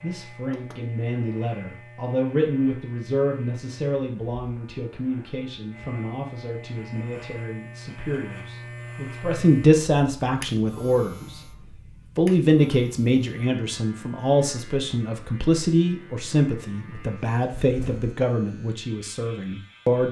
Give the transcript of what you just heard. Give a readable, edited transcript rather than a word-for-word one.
This frank and manly letter, although written with the reserve necessarily belonging to a communication from an officer to his military superiors, expressing dissatisfaction with orders, fully vindicates Major Anderson from all suspicion of complicity or sympathy with the bad faith of the government which he was serving.